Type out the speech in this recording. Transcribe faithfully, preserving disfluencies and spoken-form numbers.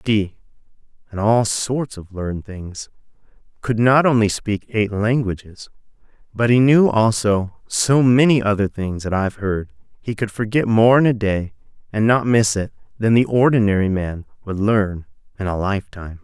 fifty, and all sorts of learned things, could not only speak eight languages, but he knew also so many other things that I've heard he could forget more in a day and not miss it than the ordinary man would learn in a lifetime.